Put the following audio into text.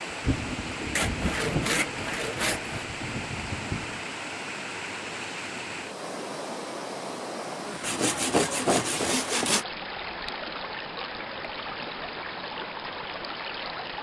(no speech)